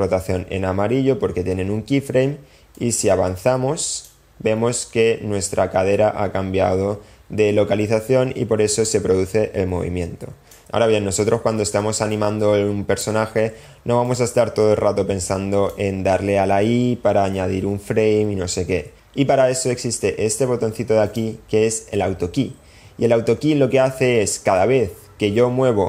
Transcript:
rotación en amarillo porque tienen un keyframe, y si avanzamos vemos que nuestra cadera ha cambiado de localización y por eso se produce el movimiento. Ahora bien, nosotros cuando estamos animando un personaje no vamos a estar todo el rato pensando en darle a la I para añadir un frame y no sé qué. Y para eso existe este botoncito de aquí que es el AutoKey. Y el AutoKey lo que hace es, cada vez que yo muevo